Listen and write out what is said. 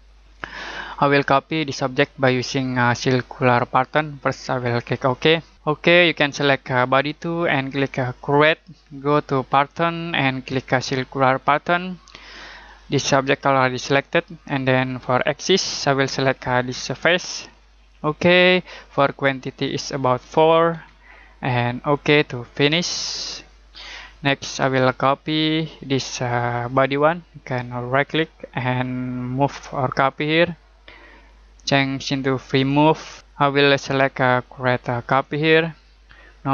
I will copy the subject by using a circular pattern. First I will click OK. Okay, you can select body 2 and click create. Go to pattern and click circular pattern. This subject already selected, and then for axis I will select this face. Okay, for quantity is about 4, and okay to finish. Next I will copy this body 1. You can right click and move or copy here. Change into free move. I will select create a copy here.